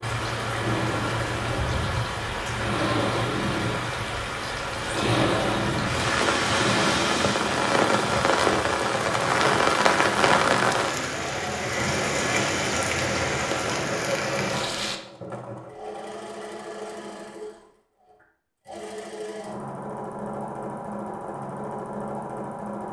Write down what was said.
(no speech)